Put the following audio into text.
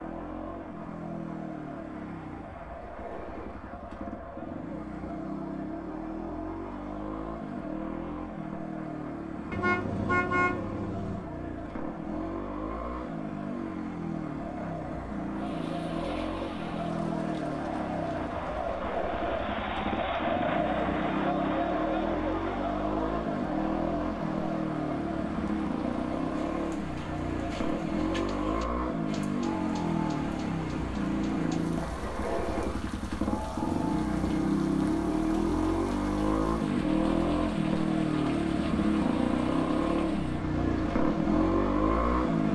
(no speech)